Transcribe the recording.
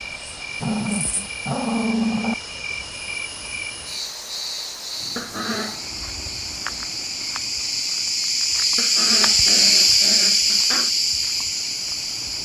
(no speech)